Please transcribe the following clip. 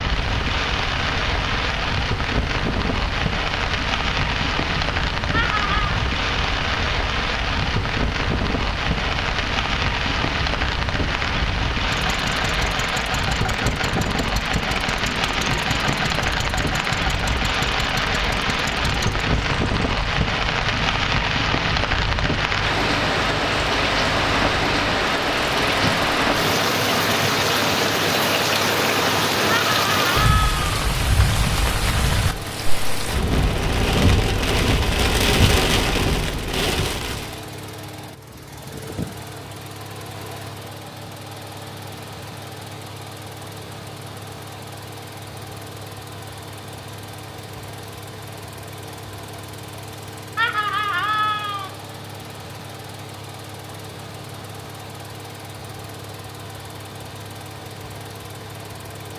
(no speech)